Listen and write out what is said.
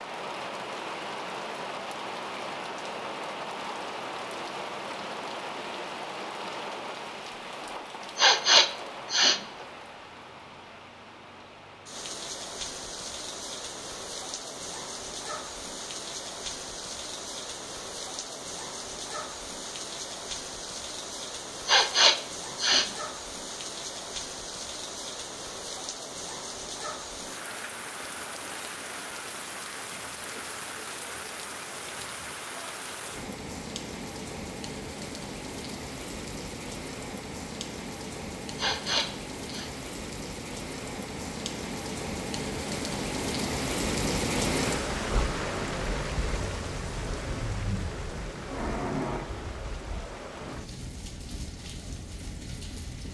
(no speech)